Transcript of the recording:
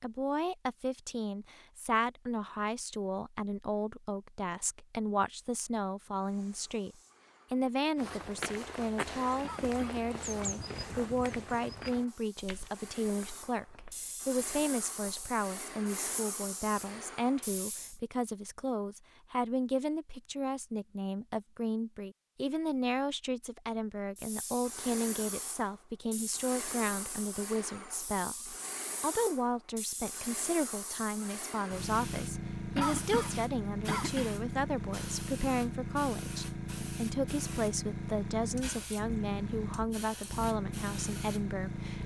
A boy of 15 sat on a high stool at an old oak desk and watched the snow falling in the street. In the van of the pursuit ran a tall, fair-haired boy who wore the bright green breeches of a tailor's clerk, who was famous for his prowess in these schoolboy battles, and who, because of his clothes, had been given the picturesque nickname of Green Breech. Even the narrow streets of Edinburgh and the old Canongate itself became historic ground under the wizard's spell. Although Walter spent considerable time in his father's office, he was still studying under a tutor with other boys, preparing for college, and took his place with the dozens of young men who hung about the Parliament House in Edinburgh,